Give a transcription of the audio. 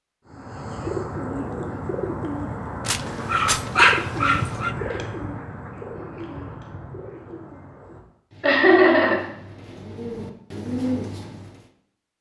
(no speech)